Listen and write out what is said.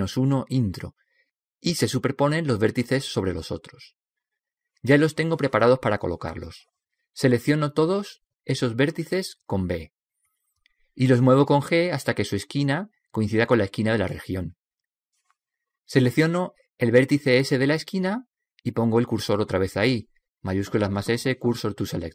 -1 intro y se superponen los vértices sobre los otros. Ya los tengo preparados para colocarlos. Selecciono todos esos vértices con B y los muevo con G hasta que su esquina coincida con la esquina de la región. Selecciono el vértice S de la esquina y pongo el cursor otra vez ahí, mayúsculas más S, cursor to select.